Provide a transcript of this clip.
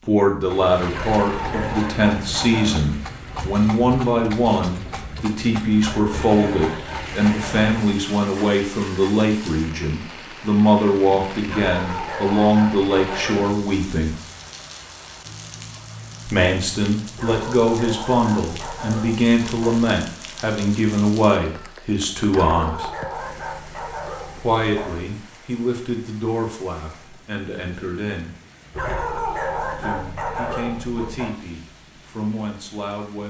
toward the latter part of the 10th season, when one by one the teepees were folded and the families went away from the lake region, the mother walked again along the lake shore weeping. Manston let go his bundle and began to lament having given away his 2 aunts. Quietly he lifted the door flap and entered in. Soon he came to a teepee from whence loud wails